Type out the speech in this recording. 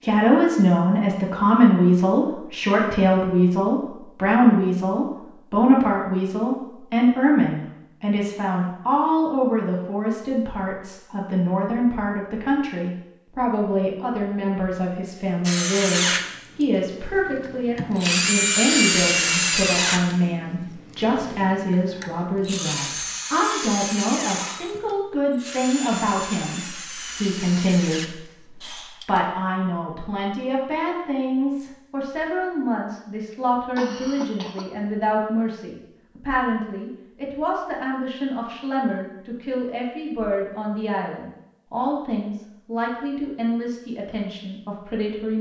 Caddo is known as the common weasel, short-tailed weasel, brown weasel, Bonaparte weasel, and ermine, and is found all over the forested parts of the northern part of the country. Probably other members of his family live. He is perfectly at home in any building for the home man, just as is Robber the Rat. "I don't know a single good thing about him," he continued, "but I know plenty of bad things." For several months they slaughtered diligently and without mercy. Apparently it was the ambition of Schlemmer to kill every bird on the island. All things likely to enlist the attention of predatory